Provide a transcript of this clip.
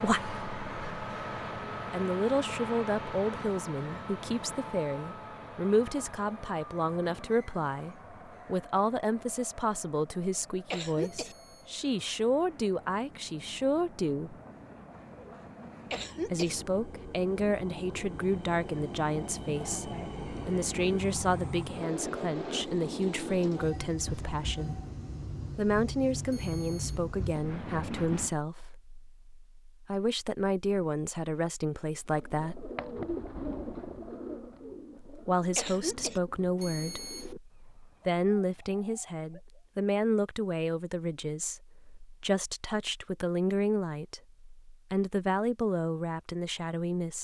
What? And the little shriveled-up old hillsman who keeps the ferry removed his cob pipe long enough to reply, with all the emphasis possible to his squeaky voice, "She sure do, Ike, she sure do." As he spoke, anger and hatred grew dark in the giant's face, and the stranger saw the big hands clench and the huge frame grow tense with passion. The mountaineer's companion spoke again, half to himself. "I wish that my dear ones had a resting place like that." While his host spoke no word. Then, lifting his head, the man looked away over the ridges, just touched with the lingering light, and the valley below wrapped in the shadowy mist.